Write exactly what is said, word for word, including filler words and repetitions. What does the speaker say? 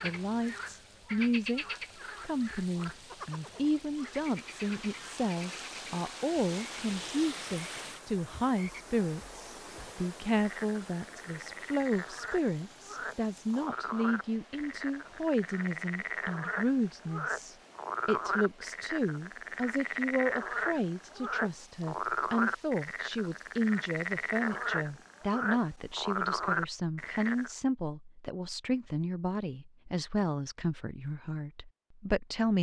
The lights, music, company, and even dancing itself are all conducive to high spirits. Be careful that this flow of spirits does not lead you into hoydenism and rudeness. It looks too as if you were afraid to trust her and thought she would injure the furniture. Doubt not that she will discover some cunning simple that will strengthen your body as well as comfort your heart. But tell me